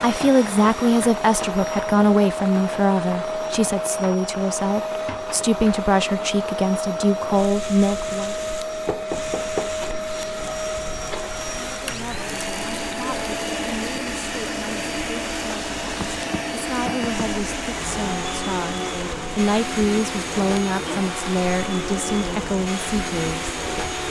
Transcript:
I feel exactly as if Esterbrook had gone away from me forever, she said slowly to herself, stooping to brush her cheek against a dew-cold, milk-white. The sky overhead was thick with stars. The night breeze was blowing up from its lair in distant, echoing sea caves.